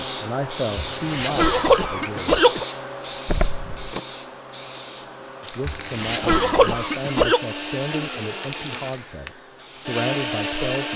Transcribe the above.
And I fell too much to forgive. Wished from my eyes, and I found myself standing in an empty hogshead, surrounded by 12